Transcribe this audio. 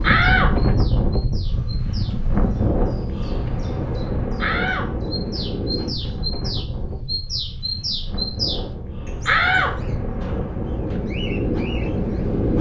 (no speech)